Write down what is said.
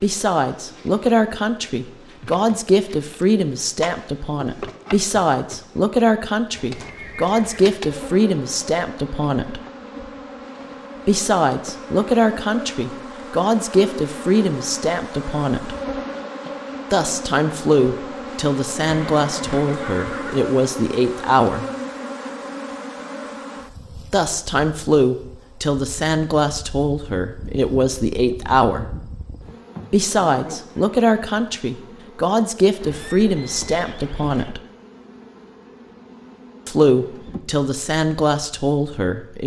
Besides, look at our country. God's gift of freedom is stamped upon it. Besides, look at our country. God's gift of freedom is stamped upon it. Besides, look at our country. God's gift of freedom is stamped upon it. Thus time flew, till the sandglass told her it was the 8th hour. Thus time flew, till the sandglass told her it was the 8th hour. Besides, look at our country. God's gift of freedom is stamped upon it. Flew, till the sandglass told her